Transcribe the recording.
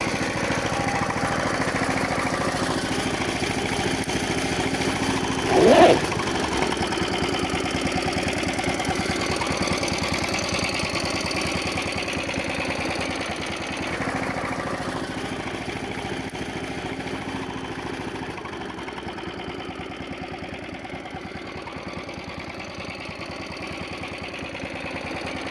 (no speech)